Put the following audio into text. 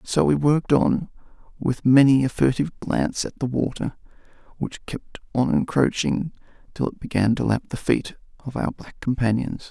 So we worked on, with many a furtive glance at the water, which kept on encroaching till it began to lap the feet of our black companions.